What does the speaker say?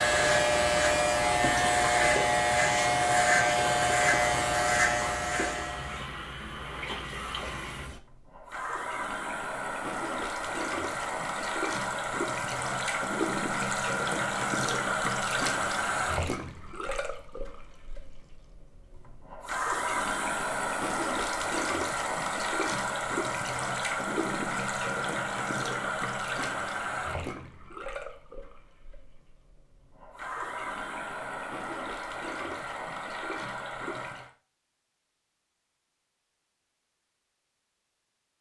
(no speech)